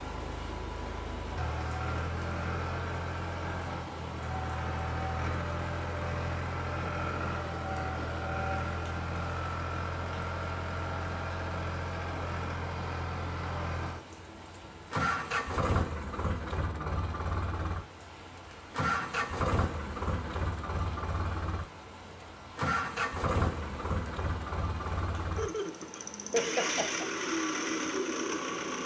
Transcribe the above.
(no speech)